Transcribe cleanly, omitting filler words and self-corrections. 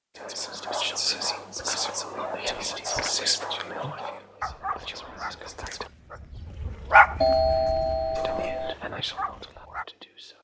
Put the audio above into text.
And I shall not allow her to do so.